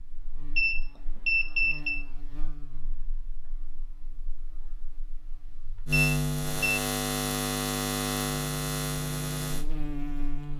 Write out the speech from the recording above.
(no speech)